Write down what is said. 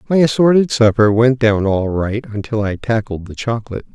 My assorted supper went down all right until I tackled the chocolate.